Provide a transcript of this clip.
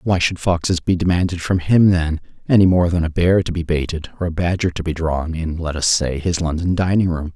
Why should foxes be demanded from him, then, any more than a bear to be baited or a badger to be drawn in, let us say, his London dining room?